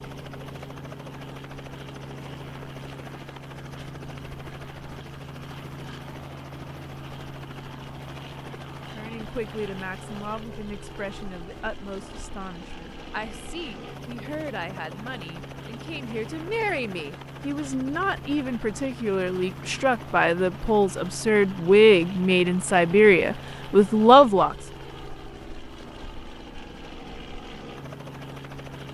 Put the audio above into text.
Turning quickly to Maximov with an expression of the utmost astonishment. I see. He heard I had money and came here to marry me. He was not even particularly struck by the Pole's absurd wig made in Siberia, with love locks